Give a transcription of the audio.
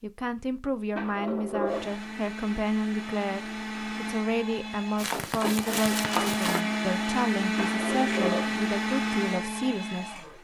"You can't improve your mind, Miss Archer," her companion declared. "It's already a most formidable argument. Your challenge is asserted with a good deal of seriousness.